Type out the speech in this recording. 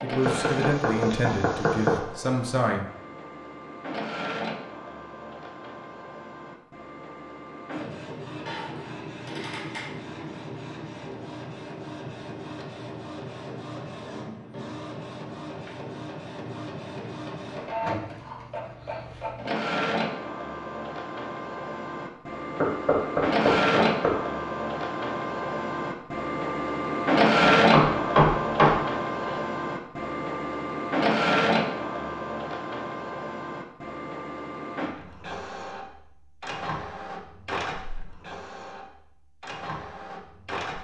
It was evidently intended to give some sign.